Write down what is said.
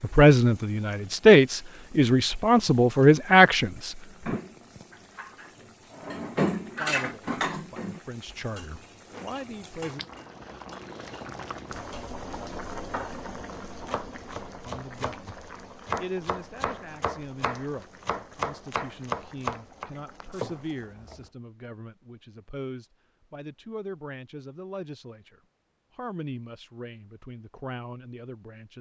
The President of the United States is responsible for his actions, violable by the French Charter. Why the President on the government? It is an established axiom in Europe that a constitutional king cannot persevere in a system of government which is opposed by the two other branches of the legislature. Harmony must reign between the crown and the other branches